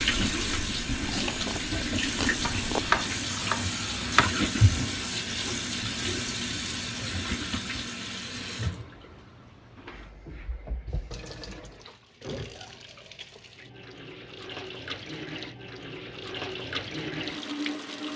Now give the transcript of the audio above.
(no speech)